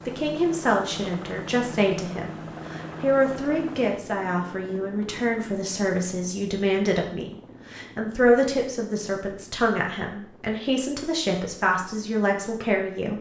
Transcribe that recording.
The king himself should enter, just say to him, "Here are 3 gifts I offer you in return for the services you demanded of me," and throw the tips of the serpent's tongue at him, and hasten to the ship as fast as your legs will carry you.